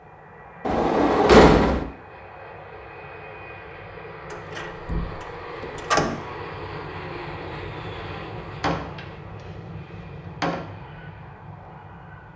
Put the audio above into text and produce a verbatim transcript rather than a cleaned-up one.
(no speech)